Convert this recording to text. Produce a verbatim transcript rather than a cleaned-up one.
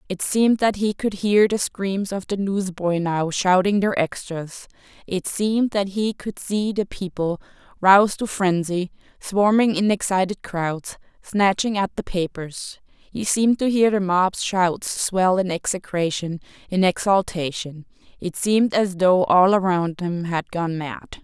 It seemed that he could hear the screams of the newsboy now shouting their extras. It seemed that he could see the people, roused to frenzy, swarming in excited crowds, snatching at the papers. He seemed to hear the mob's shouts swell in execration, in exaltation. It seemed as though all around him had gone mad.